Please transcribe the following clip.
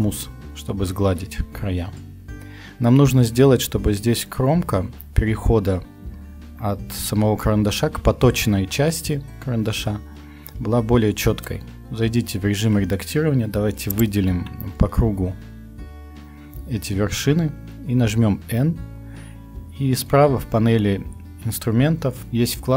мусс, чтобы сгладить края. Нам нужно сделать, чтобы здесь кромка перехода от самого карандаша к поточной части карандаша была более четкой. Зайдите в режим редактирования, давайте выделим по кругу эти вершины и нажмем N. И справа в панели инструментов есть вкладка